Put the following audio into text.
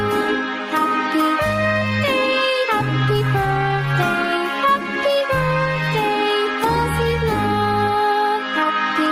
(no speech)